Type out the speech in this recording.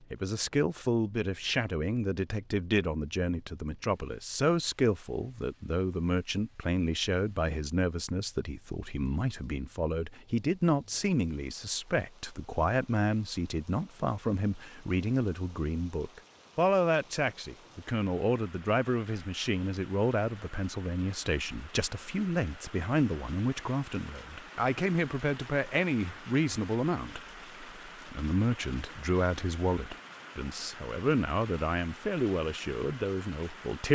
It was a skilful bit of shadowing the detective did on the journey to the metropolis, so skilful that though the merchant plainly showed by his nervousness that he thought he might have been followed, he did not seemingly suspect the quiet man seated not far from him reading a little green book. "Follow that taxi," the colonel ordered the driver of his machine as it rolled out of the Pennsylvania station, just a few lengths behind the one in which Grafton rode. "I came here prepared to pay any reasonable amount." And the merchant drew out his wallet. "However, now that I am fairly well assured there is no ulterior